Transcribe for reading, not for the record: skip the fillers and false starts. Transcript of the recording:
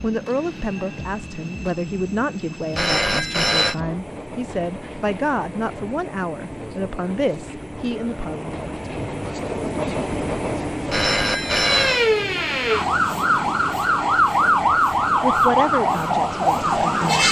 When the Earl of Pembroke asked him whether he would not give way on that question for a time, he said, "By God, not for 1 hour," and upon this he and the Parliament went. With whatever object he went to Scotland,